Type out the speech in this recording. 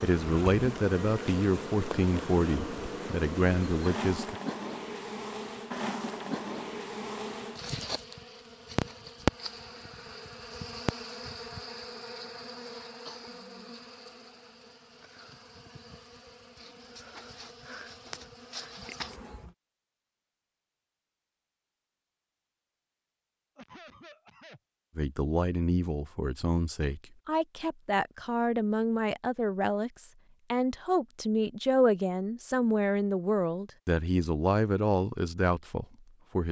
It is related that about the year 1440, that a grand religious they delight in evil for its own sake. I kept that card among my other relics, and hoped to meet Joe again somewhere in the world. That he is alive at all is doubtful, for